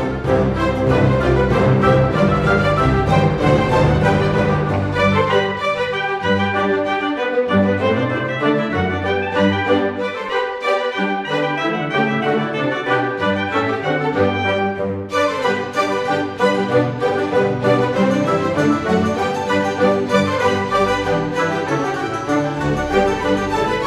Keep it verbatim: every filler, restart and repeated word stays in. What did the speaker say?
(no speech)